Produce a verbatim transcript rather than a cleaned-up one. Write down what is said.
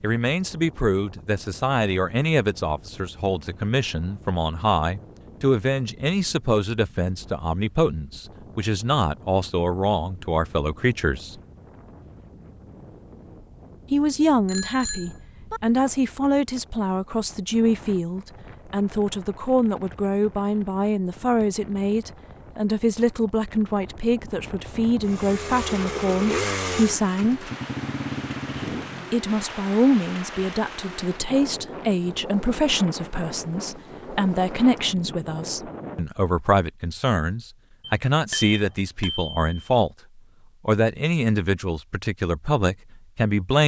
It remains to be proved that society or any of its officers holds a commission from on high to avenge any supposed offense to omnipotence which is not also a wrong to our fellow creatures. He was young and happy, and as he followed his plough across the dewy field, and thought of the corn that would grow by and by in the furrows it made, and of his little black and white pig that would feed and grow fat on the corn, he sang, "It must by all means be adapted to the taste, age, and professions of persons, and their connections with us." Over private concerns, I cannot see that these people are in fault, or that any individual's particular public can be blamed